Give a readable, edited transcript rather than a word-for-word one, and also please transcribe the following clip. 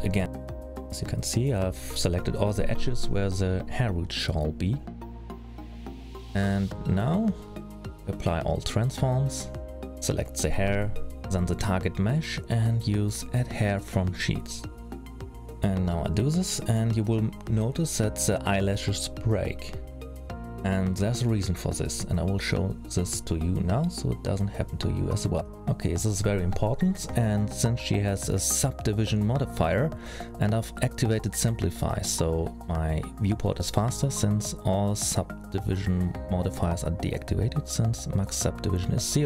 Again, as you can see, I've selected all the edges where the hair root shall be. And now apply all transforms, select the hair, then the target mesh, and use Add Hair from Sheets. And now I do this, and you will notice that the eyelashes break. And there's a reason for this, and I will show this to you now so it doesn't happen to you as well. Okay, this is very important, and since she has a subdivision modifier, and I've activated Simplify, so my viewport is faster since all subdivision modifiers are deactivated, since max subdivision is 0.